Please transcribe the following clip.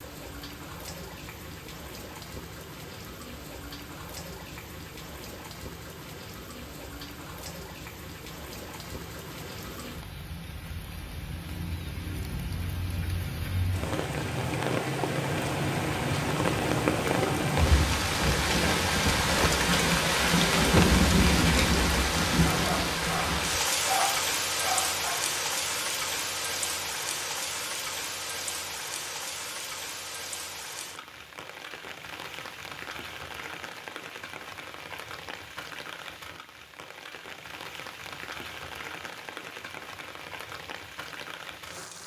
(no speech)